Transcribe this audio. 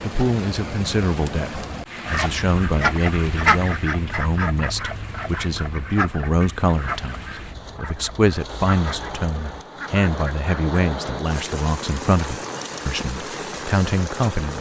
The pool is of considerable depth, as is shown by the radiating yellow-beading foam and mist, which is of a beautiful rose color at times, with exquisite fineness of tone, and by the heavy waves that lash the rocks in front of it, Frischland, counting confidently